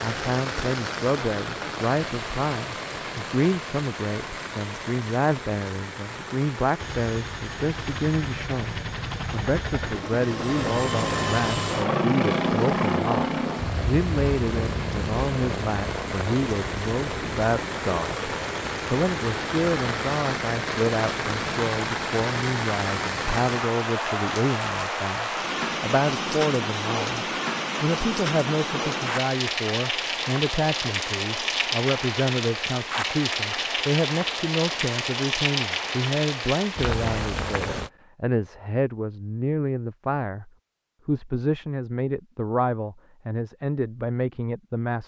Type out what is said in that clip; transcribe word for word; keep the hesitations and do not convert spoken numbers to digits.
I found plenty strawberries, ripe and prime, and green summer grapes, and green raspberries, and green blackberries were just beginning to come. When breakfast was ready we rolled on the grass and beat it smoking hot. Jim laid in it with all his might, for he was most about starved. So when it was good and dark I slid out and strolled the forenoon ride and paddled over to the Alien farm, about a quarter of a mile. When the people have no sufficient value for, and attachment to, a representative constitution, they have next to no chance of retaining it. He had a blanket around his face, and his head was nearly in the fire, whose position has made it the rival, and has ended by making it the master.